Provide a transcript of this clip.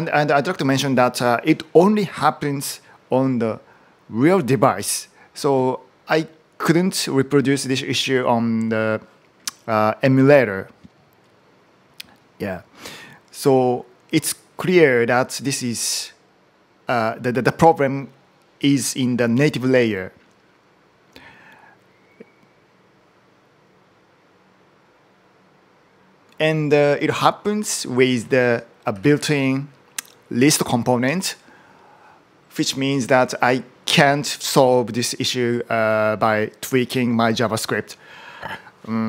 And I'd like to mention that it only happens on the real device. So I couldn't reproduce this issue on the emulator. Yeah. So it's clear that this is the problem is in the native layer. And it happens with the built-in list component, which means that I can't solve this issue by tweaking my JavaScript.